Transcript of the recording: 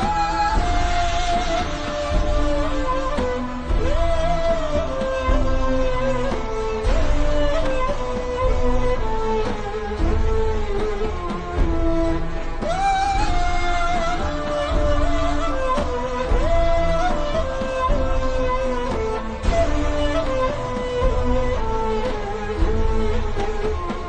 (no speech)